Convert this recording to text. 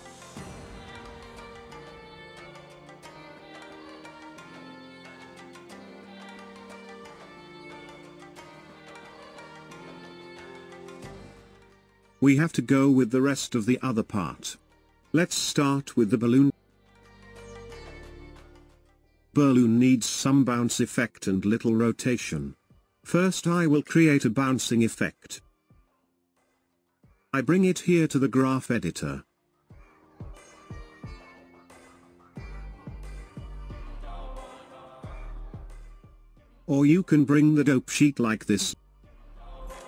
We have to go with the rest of the other part. Let's start with the balloon. Balloon needs some bounce effect and little rotation. First I will create a bouncing effect. I bring it here to the graph editor. Or you can bring the dope sheet like this.